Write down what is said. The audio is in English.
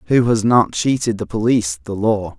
Who has not cheated the police, the law?